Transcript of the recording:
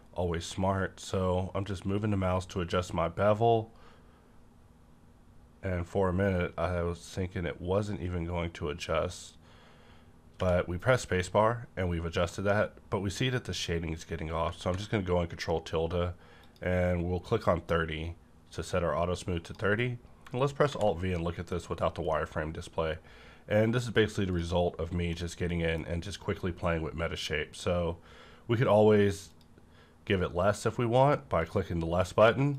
always smart. So I'm just moving the mouse to adjust my bevel. And for a minute, I was thinking it wasn't even going to adjust. But we press spacebar and we've adjusted that. But we see that the shading is getting off. So I'm just going to go in Control tilde and we'll click on 30 to set our auto smooth to 30. And let's press Alt V and look at this without the wireframe display. And this is basically the result of me just getting in and just quickly playing with Metashape. So we could always give it less if we want by clicking the less button.